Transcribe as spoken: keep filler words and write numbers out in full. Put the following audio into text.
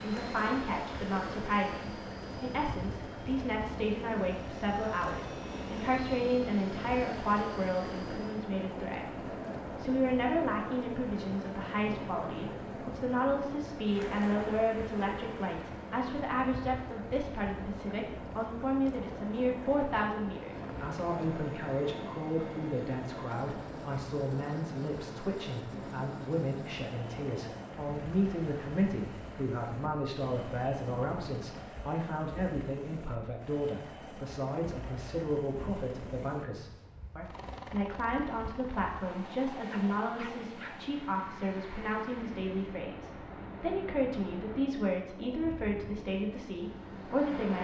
with a fine catch, but not surprising. In essence, these nets stayed in our wake for several hours, incarcerating an entire aquatic world in cocoons made of thread. So we were never lacking in provisions of the highest quality, but to the Nautilus's speed and the allure of its electric light. As for the average depth of this part of the Pacific, I'll inform you that it's a mere four thousand meters. As our open carriage crawled through the dense crowd, I saw men's lips twitching and women shedding tears. On meeting the committee, who had managed our affairs in our absence, I found everything in perfect order, besides a considerable profit for the bankers. And I climbed onto the platform just as the Nautilus's chief officer was pronouncing his daily phrase. Then it occurred to me that these words either referred to the state of the sea, or that they meant